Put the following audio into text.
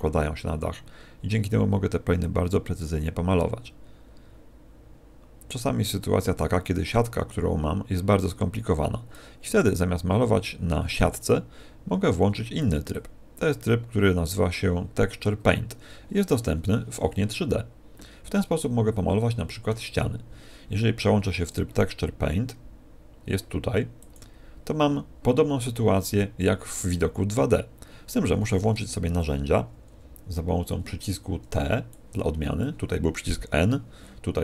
wkładają się na dach i dzięki temu mogę te plany bardzo precyzyjnie pomalować. Czasami jest sytuacja taka, kiedy siatka, którą mam, jest bardzo skomplikowana i wtedy zamiast malować na siatce mogę włączyć inny tryb. To jest tryb, który nazywa się Texture Paint i jest dostępny w oknie 3D. W ten sposób mogę pomalować na przykład ściany. Jeżeli przełączę się w tryb Texture Paint, jest tutaj, to mam podobną sytuację jak w widoku 2D. Z tym, że muszę włączyć sobie narzędzia za pomocą przycisku T dla odmiany. Tutaj był przycisk N, tutaj